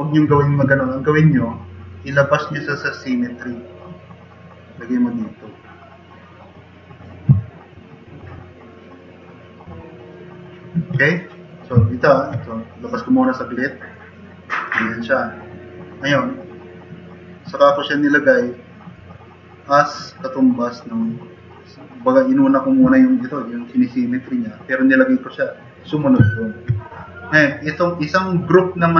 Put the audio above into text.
Huwag niyong gawin magano. Ang gawin nyo, ilabas nyo sa symmetry. Lagay mo dito. Okay? So, ito. Labas ko muna saglit. Ayan siya. Ngayon, saka ko siya nilagay as katumbas ng, baga inuna ko muna yung ito, yung sinisymmetry niya, pero nilagay ko siya sumunod doon. Itong isang group naman